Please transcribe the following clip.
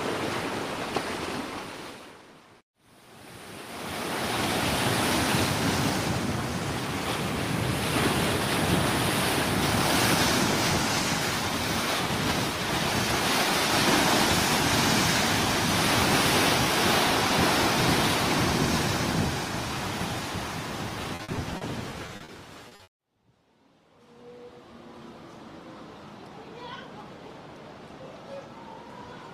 (no speech)